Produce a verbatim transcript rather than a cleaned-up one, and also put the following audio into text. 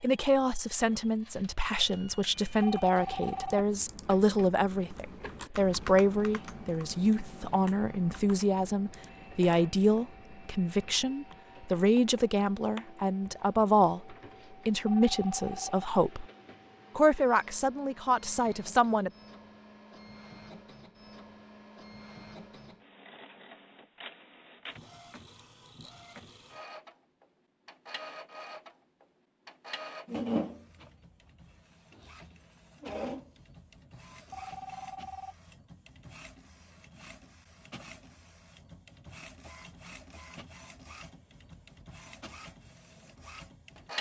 In the chaos of sentiments and passions which defend a barricade, there is a little of everything. There is bravery, there is youth, honor, enthusiasm, the ideal, conviction, the rage of the gambler, and, above all, intermittences of hope. Courfeyrac suddenly caught sight of someone at